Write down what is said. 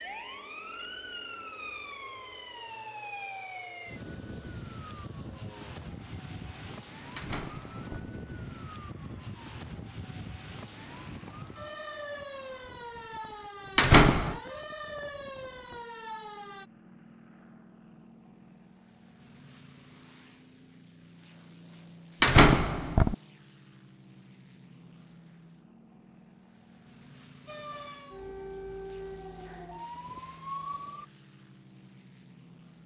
(no speech)